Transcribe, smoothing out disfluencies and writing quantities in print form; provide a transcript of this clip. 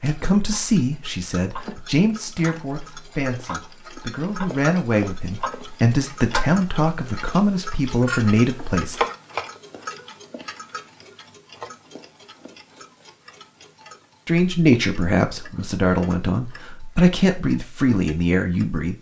"I have come to see," she said, "James Steerforth Fancy, the girl who ran away with him, and is the town talk of the commonest people of her native place." "Strange nature, perhaps," Mr. Dartle went on, "but I can't breathe freely in the air you breathe.